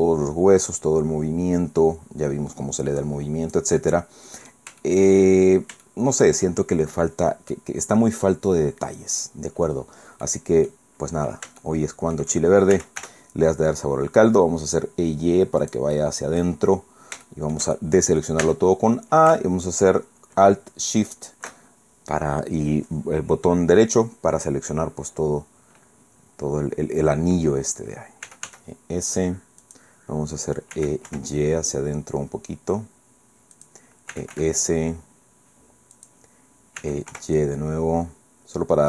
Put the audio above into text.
todos los huesos, todo el movimiento, ya vimos cómo se le da el movimiento, etc. No sé, siento que le falta, que está muy falto de detalles, ¿de acuerdo? Así que, pues nada, hoy es cuando chile verde le has de dar sabor al caldo. Vamos a hacer E y E para que vaya hacia adentro. Y vamos a deseleccionarlo todo con A. Y vamos a hacer Alt Shift y el botón derecho para seleccionar pues todo el anillo este de ahí. S. Vamos a hacer E Y hacia adentro un poquito. S. E Y de nuevo. Solo para